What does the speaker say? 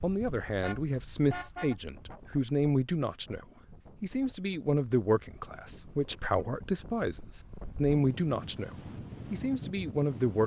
On the other hand, we have Smith's agent, whose name we do not know. He seems to be one of the working class, which Powhart despises. Name we do not know. He seems to be one of the